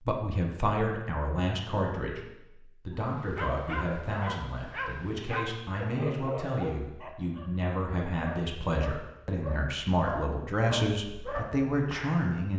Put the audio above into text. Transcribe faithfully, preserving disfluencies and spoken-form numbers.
But we have fired our last cartridge. The doctor thought we had a thousand left, in which case I may as well tell you, you never have had this pleasure. In their smart little dresses, but they were charming